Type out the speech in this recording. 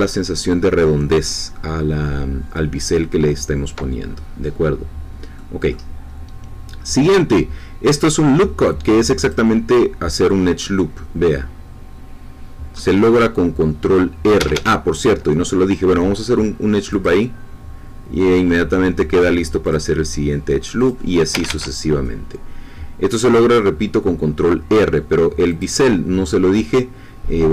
la sensación de redondez al bisel que le estemos poniendo, ¿de acuerdo? Ok. Siguiente, esto es un loop cut, que es exactamente hacer un edge loop, vea. Se logra con control R. Ah, por cierto, y no se lo dije, bueno, vamos a hacer un edge loop ahí. Y inmediatamente queda listo para hacer el siguiente edge loop y así sucesivamente. Esto se logra, repito, con control R, pero el bisel, no se lo dije,